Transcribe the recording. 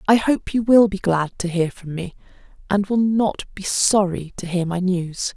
I hope you will be glad to hear from me, and will not be sorry to hear my news.